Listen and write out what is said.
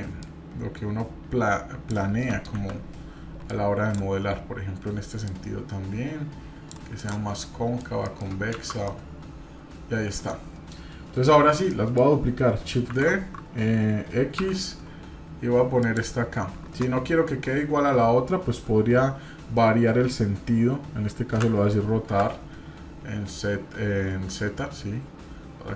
uno planea como a la hora de modelar, por ejemplo en este sentido también, que sea más cóncava, convexa, y ahí está. Entonces ahora sí, las voy a duplicar, Shift D, X, y voy a poner esta acá. Si no quiero que quede igual a la otra, pues podría variar el sentido, en este caso lo voy a decir rotar en Z, sí, para